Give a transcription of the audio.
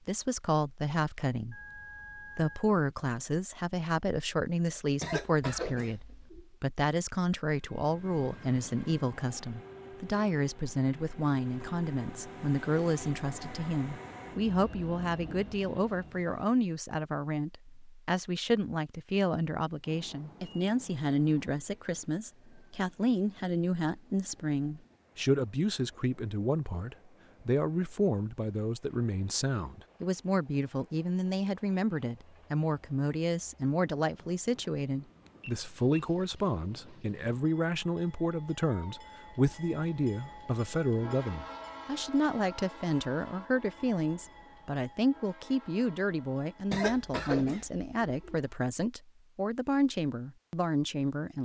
This was called the half-cutting. The poorer classes have a habit of shortening the sleeves before this period, but that is contrary to all rule and is an evil custom. The dyer is presented with wine and condiments when the girdle is entrusted to him. We hope you will have a good deal over for your own use out of our rent, as we shouldn't like to feel under obligation. If Nancy had a new dress at Christmas, Kathleen had a new hat in the spring. Should abuses creep into one part, they are reformed by those that remain sound. It was more beautiful even than they had remembered it, and more commodious and more delightfully situated. This fully corresponds, in every rational import of the terms, with the idea of a federal government. I should not like to offend her or hurt her feelings, but I think we'll keep you, dirty boy, and the mantle ornaments in the attic for the present, or the barn chamber. Barn chamber and